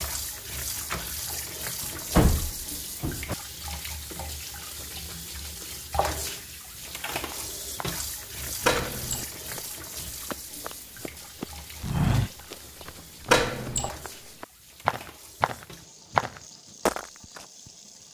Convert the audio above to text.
(no speech)